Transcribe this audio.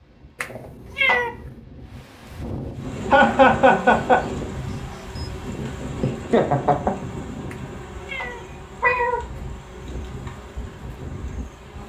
(no speech)